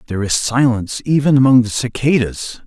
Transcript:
There is silence even among the cicadas.